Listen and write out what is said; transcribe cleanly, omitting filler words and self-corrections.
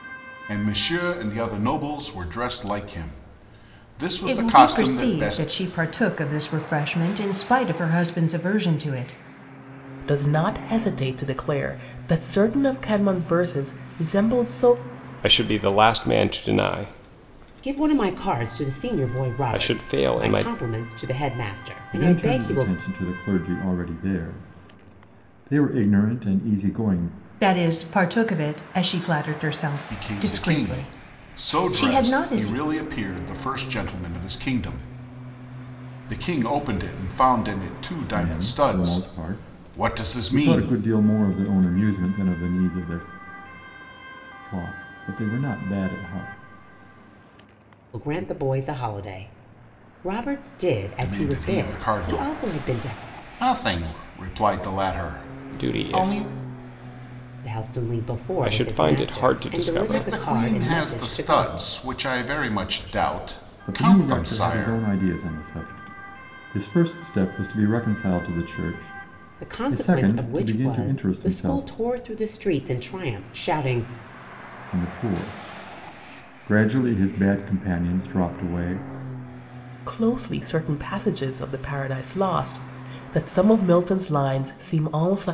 and Monsieur and the other nobles were dressed like him. This was the costume that best... It will be perceived that she partook of this refreshment in spite of her husband's aversion to it. Does not hesitate to declare that certain of Cædmon's verses resembled so... I should be the last man to deny. Give one of my cards to the senior boy, Roberts. I should fail in my compliments to the headmaster, and I beg you will... attention to the clergy already there. They were ignorant and easygoing. That is, partook of it, as she flattered herself, discreetly. So dressed, she had not he really appeared the first gentleman of his kingdom. The king opened it and found in it 2 diamond studs. For the most part, what does this mean? They thought a good deal more of their own amusement than of the needs of their flock, but they were not bad at heart. We'll grant the boys a holiday. Roberts did as he was bid. He also had been dead. Nothing, replied the latter. Duty. Only Helstonleigh before I should find it hard to discover. If the queen has the studs, which I very much doubt, count them, sire. His own ideas on the subject. His first step was to be reconciled to the church. The consequence of which was the school tore through the streets in triumph, shouting, "And the poor." Gradually his bad companions dropped away. Closely certain passages of the Paradise Lost, that some of Milton's lines seem almost like